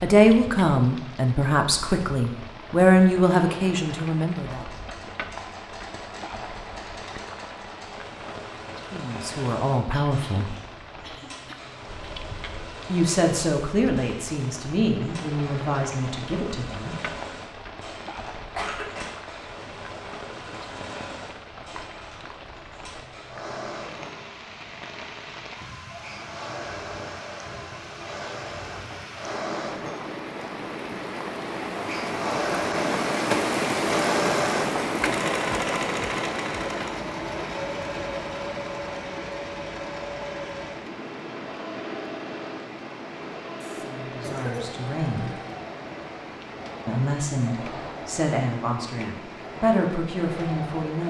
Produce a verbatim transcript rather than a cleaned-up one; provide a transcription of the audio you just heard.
A day will come, and perhaps quickly, wherein you will have occasion to remember that. Kings who are all-powerful. You said so clearly, it seems to me, when you advised me to give it to them. To reign. Unless in said Anne of Austria, better procure for him forty million.